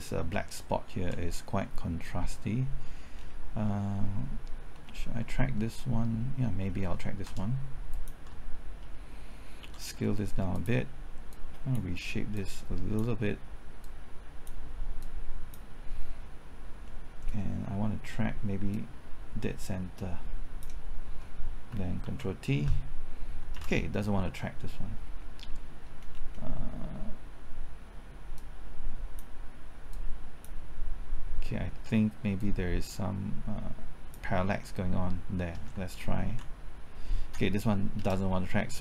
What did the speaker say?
This black spot here is quite contrasty. Should I track this one? Yeah, maybe I'll track this one. Scale this down a bit. I'll reshape this a little bit. And I want to track maybe dead center. Then Control T. Okay, it doesn't want to track this one. Okay, I think maybe there is some parallax going on there. Let's try. Okay, this one doesn't want to track.